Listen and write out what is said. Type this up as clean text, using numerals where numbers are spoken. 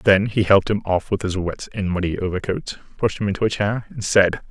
Then he helped him off with his wet and muddy overcoat, pushed him into a chair, and said,